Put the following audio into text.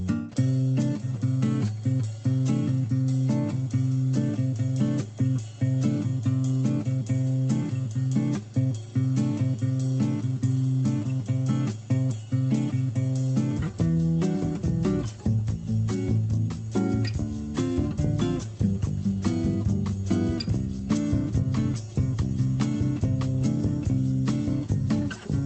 (no speech)